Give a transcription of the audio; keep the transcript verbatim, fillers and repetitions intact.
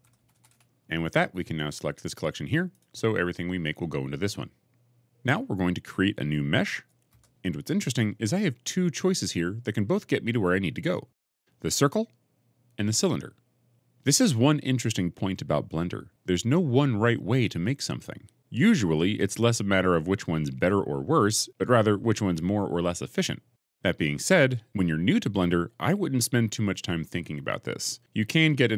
And with that, we can now select this collection here, so everything we make will go into this one. Now we're going to create a new mesh, and what's interesting is I have two choices here that can both get me to where I need to go. The circle and the cylinder. This is one interesting point about Blender. There's no one right way to make something. Usually, it's less a matter of which one's better or worse, but rather which one's more or less efficient. That being said, when you're new to Blender, I wouldn't spend too much time thinking about this. You can get